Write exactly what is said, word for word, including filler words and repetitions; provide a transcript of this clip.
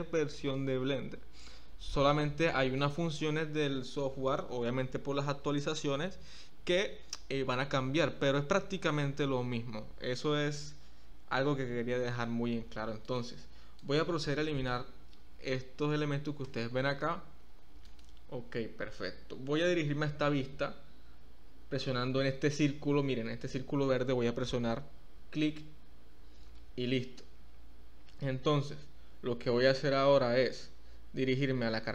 versión de Blender. Solamente hay unas funciones del software, obviamente por las actualizaciones, que eh, van a cambiar, pero es prácticamente lo mismo. Eso es algo que quería dejar muy en claro. Entonces voy a proceder a eliminar estos elementos que ustedes ven acá. Ok, perfecto. Voy a dirigirme a esta vista presionando en este círculo. Miren, en este círculo verde voy a presionar clic y listo. Entonces lo que voy a hacer ahora es dirigirme a la carpeta